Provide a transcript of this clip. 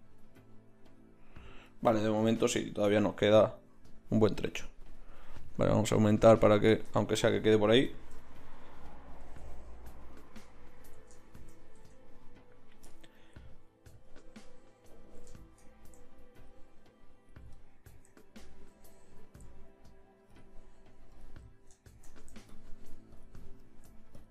Vale, de momento sí, todavía nos queda un buen trecho. Vale, vamos a aumentar para que, aunque sea que quede por ahí.